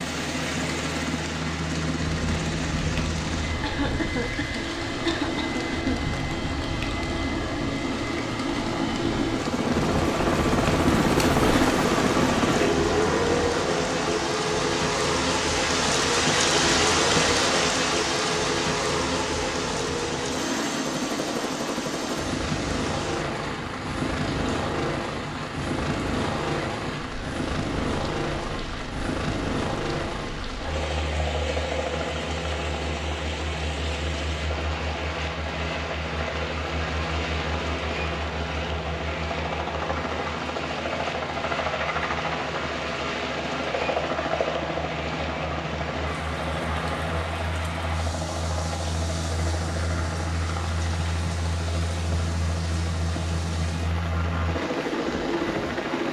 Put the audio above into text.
(no speech)